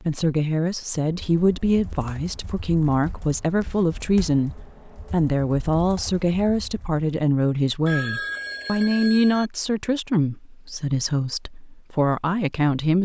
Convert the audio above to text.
and Sir Gaheris said he would be advised, for King Mark was ever full of treason. And therewithal Sir Gaheris departed and rode his way. Why name ye not Sir Tristram? said his host, for I account him